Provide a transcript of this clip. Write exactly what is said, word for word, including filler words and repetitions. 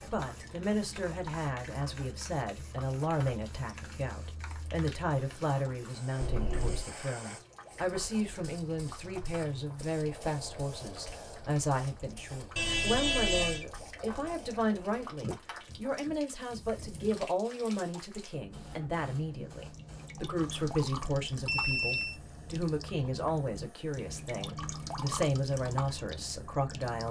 But the minister had had, as we have said, an alarming attack of gout, and the tide of flattery was mounting towards the throne. I received from England three pairs of very fast horses, as I had been sure. Well, my lord, if I have divined rightly, your eminence has but to give all your money to the king, and that immediately. The groups were busy portions of the people, to whom a king is always a curious thing, the same as a rhinoceros, a crocodile,